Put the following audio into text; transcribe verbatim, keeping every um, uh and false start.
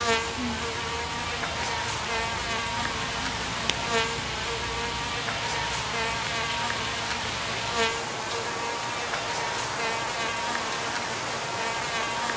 (no speech)